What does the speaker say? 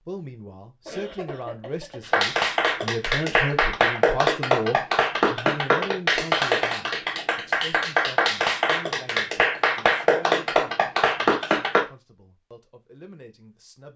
Bill, meanwhile, circling around restlessly in the apparent hope of getting past the law and having another encounter with life, expressed himself in fluent language and swallowed an act of the chief constable of eliminating the snub